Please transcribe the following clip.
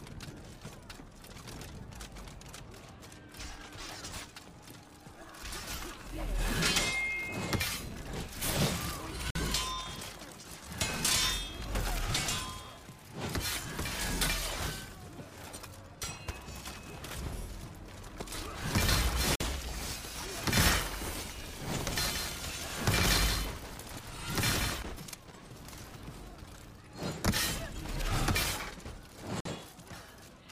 (no speech)